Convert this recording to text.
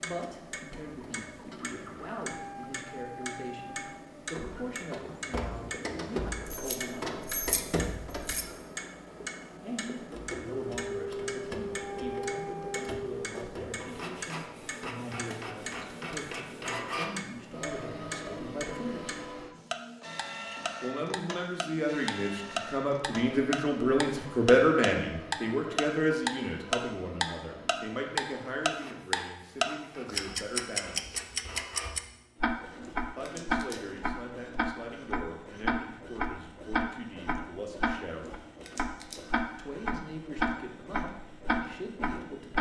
But, compared with the equality in his characterization, the proportion of knowledge is not overnight. And the no longer a simple evil Well, none of the members of the other units could come up to the individual brilliance of Corbett or Manning. They worked together as a unit, helping one another. They might make a higher unit rating simply because they were better balanced. 5 minutes later, he slid back the sliding door and entered quarters 42D with a lusty shout. Twain's neighbors to get them up. They should be able to